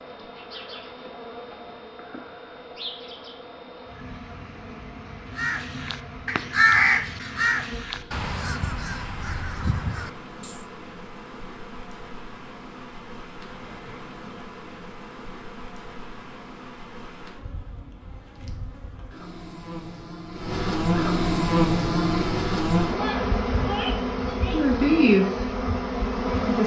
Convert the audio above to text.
What are these?